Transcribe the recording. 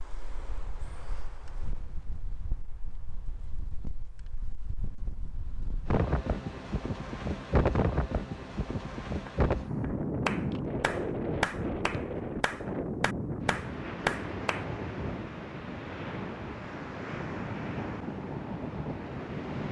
(no speech)